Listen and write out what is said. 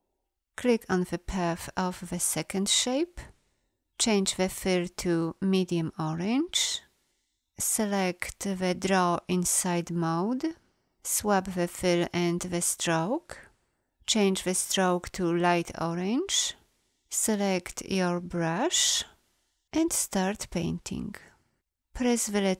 Click on the path of the second shape. Change the fill to medium orange. Select the Draw Inside mode. Swap the fill and the stroke. Change the stroke to light orange. Select your brush and start painting. Press the